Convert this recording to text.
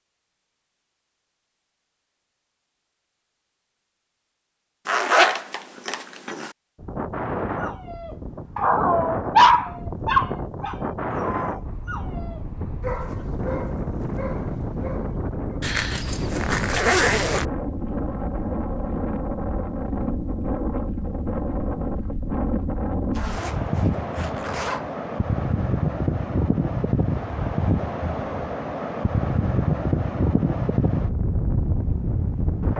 (no speech)